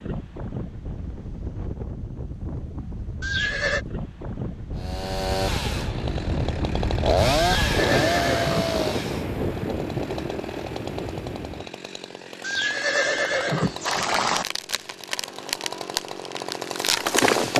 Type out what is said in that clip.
(no speech)